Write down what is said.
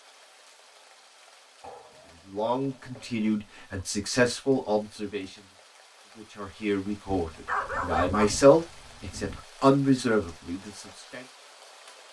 long continued and successful observations which are here recorded. And I myself accept unreservedly the substantial